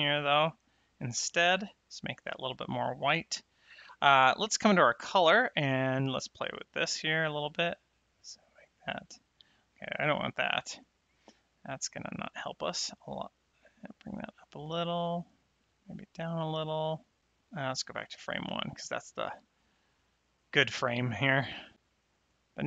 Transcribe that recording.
here though. Instead, let's make that a little bit more white. Let's come to our color and let's play with this here a little bit. So like that. Okay, I don't want that. That's gonna not help us a lot. Bring that up a little, maybe down a little. Let's go back to frame 1 because that's the good frame here.